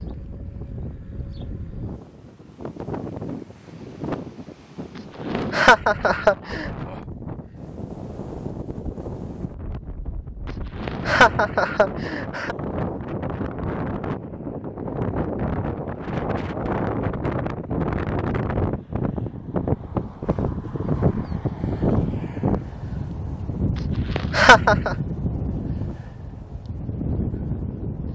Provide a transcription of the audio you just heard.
(no speech)